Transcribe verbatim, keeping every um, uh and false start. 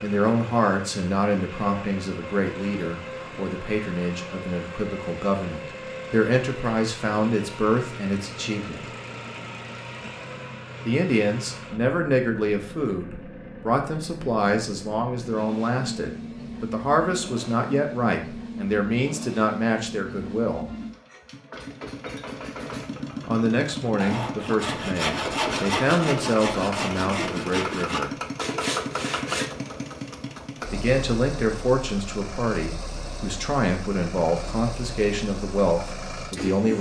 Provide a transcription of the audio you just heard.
in their own hearts and not in the promptings of a great leader or the patronage of an equivocal government. Their enterprise found its birth and its achievement. The Indians, never niggardly of food, brought them supplies as long as their own lasted, but the harvest was not yet ripe, and their means did not match their goodwill. On the next morning, the first of May, they found themselves off the mouth of a great river, began to link their fortunes to a party whose triumph would involve confiscation of the wealth of the only